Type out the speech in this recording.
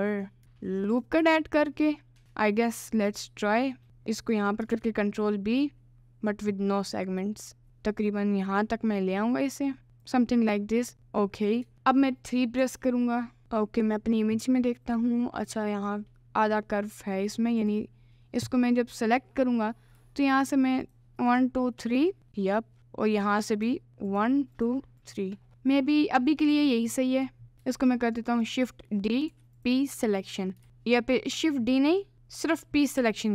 Loop cut add करके I guess let's try इसको यहाँ पर करके control B but with no segments. तकरीबन यहाँ तक मैं ले आऊँगा इसे, समथिंग लाइक दिस। ओके, अब मैं 3 प्रेस करूँगा। ओके, मैं अपनी इमेज में देखता हूँ। अच्छा, यहाँ आधा कर्व है इसमें, यानी इसको मैं जब सेलेक्ट करूँगा तो यहाँ से मैं 1 2 3 यप, और यहाँ से भी 1 2 3 मे बी अभी के लिए यही सही है। इसको मैं कर देता हूँ शिफ्ट डी पी सिलेक्शन, या फिर शिफ्ट डी नहीं, सिर्फ पी सिलेक्शन